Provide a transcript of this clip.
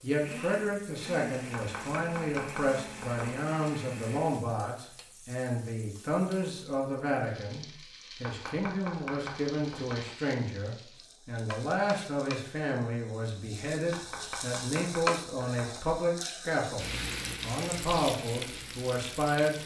Yet Frederick II was finally oppressed by the arms of the Lombards and the thunders of the Vatican. His kingdom was given to a stranger, and the last of his family was beheaded at Naples on a public scaffold. On the powerful who aspired